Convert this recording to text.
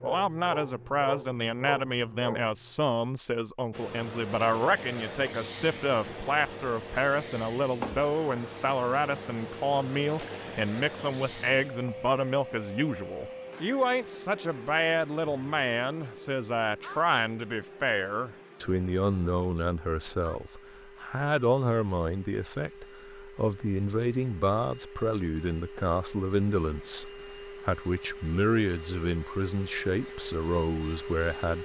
Well, I'm not as apprised in the anatomy of them as some, says Uncle Emsley, but I reckon you take a sift of plaster of Paris and a little dough and saleratus and cornmeal and mix 'em with eggs and buttermilk as usual. You ain't such a bad little man, says I, trying to be fair. Between the unknown and herself had on her mind the effect of the invading bard's prelude in the Castle of Indolence, at which myriads of imprisoned shapes arose where had